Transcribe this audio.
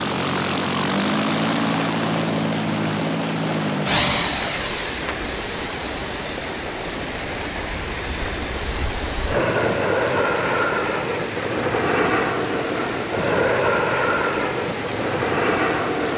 (no speech)